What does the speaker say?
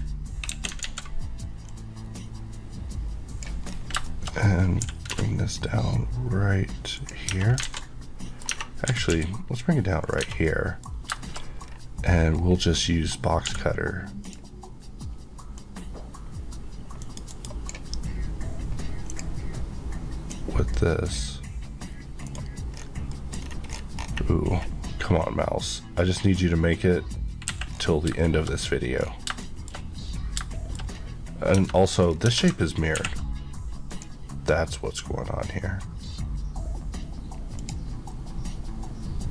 And bring this down right here. Actually, let's bring it down right here. And we'll just use box cutter. With this. Ooh, come on, mouse. I just need you to make it till the end of this video. And also, this shape is mirrored. That's what's going on here.